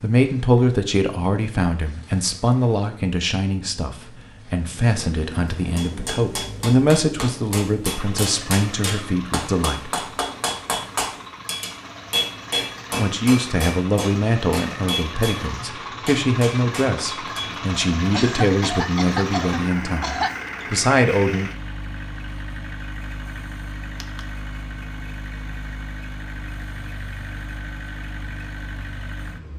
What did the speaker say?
The maiden told her that she had already found him, and spun the lock into shining stuff, and fastened it onto the end of the coat. When the message was delivered, the princess sprang to her feet with delight. When she used to have a lovely mantle and elegant petticoats, here she had no dress, and she knew the tailors would never be ready in time. Beside Odin,